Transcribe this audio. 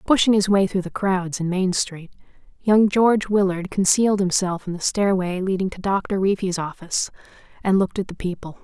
Pushing his way through the crowds in Main Street, young George Willard concealed himself in the stairway leading to Dr. Reefy's office and looked at the people.